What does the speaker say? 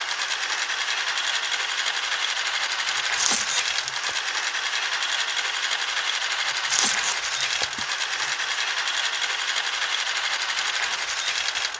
(no speech)